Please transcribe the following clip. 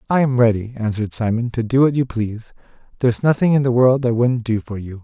"I am ready," answered Simon, "to do what you please. There's nothing in the world I wouldn't do for you."